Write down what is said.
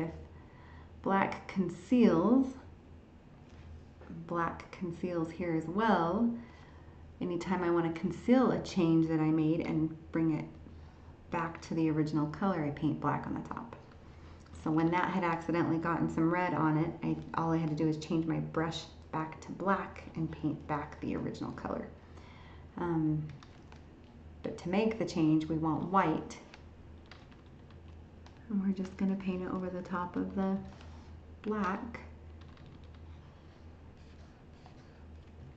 black conceals. Black conceals here as well. Anytime I want to conceal a change that I made and bring it back to the original color, I paint black on the top. So when that had accidentally gotten some red on it, all I had to do was change my brush back to black and paint back the original color. But to make the change, we want white. And we're just going to paint it over the top of the black.